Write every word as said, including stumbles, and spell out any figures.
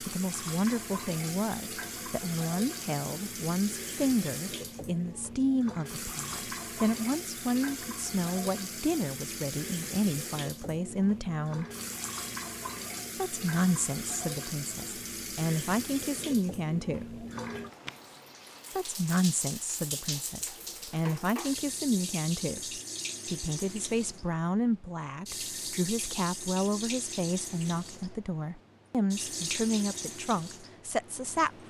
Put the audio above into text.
The most wonderful thing was that one held one's finger in the steam of the pot, then at once one could smell what dinner was ready in any fireplace in the town. "That's nonsense," said the princess, "and if I can kiss him, you can too." "That's nonsense," said the princess, "and if I can kiss him, you can too." He painted his face brown and black, drew his cap well over his face, and knocked at the door. Hymns, and trimming up the trunk, sets a sap